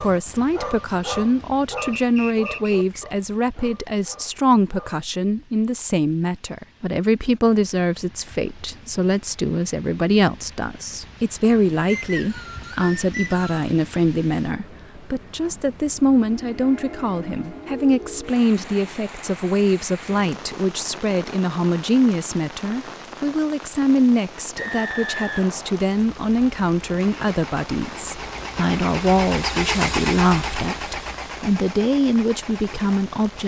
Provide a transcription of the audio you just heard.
for a slight percussion ought to generate waves as rapid as strong percussion in the same matter. But every people deserves its fate, so let's do as everybody else does. It's very likely, answered Ibarra in a friendly manner, but just at this moment I don't recall him. Having explained the effects of waves of light which spread in a homogeneous matter, we will examine next that which happens to them on encountering other bodies. Behind our walls we shall be laughed at, and the day in which we become an object